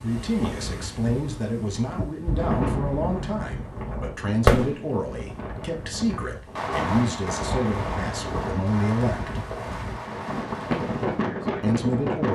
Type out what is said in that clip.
Rutilius explains that it was not written down for a long time, but transmitted orally, kept secret, and used as a sort of password among the elect. Transmitted orally.